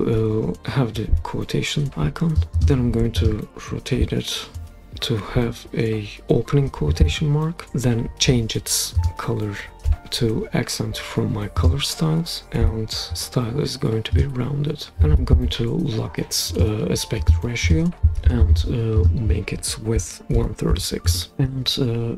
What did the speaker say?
We'll have the quotation icon. Then I'm going to rotate it to have a opening quotation mark, then change its color to accent from my color styles, and style is going to be rounded. And I'm going to lock its aspect ratio and make its width 136. And